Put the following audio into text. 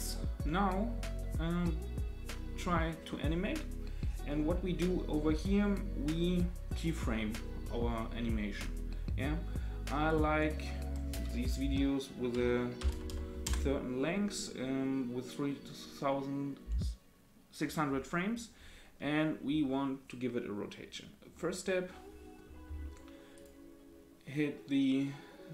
Now try to animate, and what we do over here, we keyframe our animation. Yeah, I like these videos with a certain length, with 3600 frames, and we want to give it a rotation. First step, hit the